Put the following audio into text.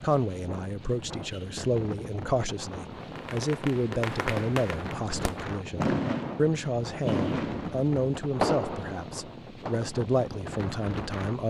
Conway and I approached each other slowly and cautiously, as if we were bent upon another hostile collision. Grimshaw's hand, unknown to himself perhaps, rested lightly from time to time on